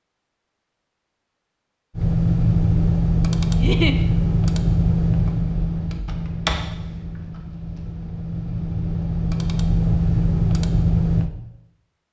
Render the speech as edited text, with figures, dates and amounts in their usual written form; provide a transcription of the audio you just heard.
(no speech)